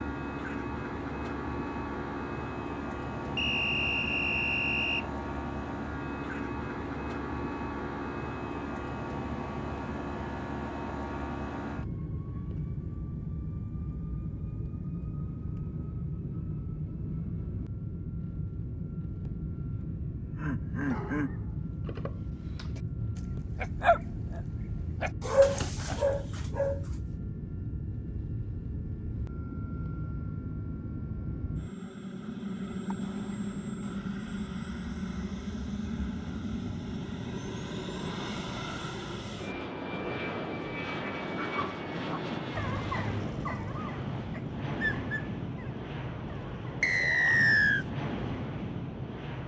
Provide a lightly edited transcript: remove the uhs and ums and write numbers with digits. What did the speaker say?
(no speech)